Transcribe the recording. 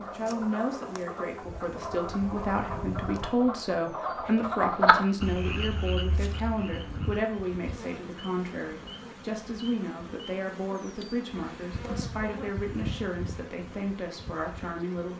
The child knows that we are grateful for the Stilton without having to be told so, and the Froplingtons know that we are bored with their calendar, whatever we may say to the contrary, just as we know that they are bored with the bridge markers, in spite of their written assurance that they thanked us for our charming little